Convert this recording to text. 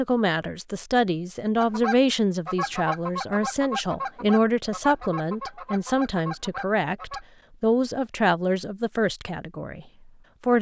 matters, the studies and observations of these travelers are essential in order to supplement, and sometimes to correct, those of travelers of the first category. For